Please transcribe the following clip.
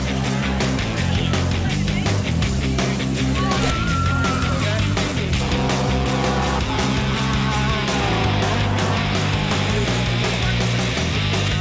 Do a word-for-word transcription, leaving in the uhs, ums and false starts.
(no speech)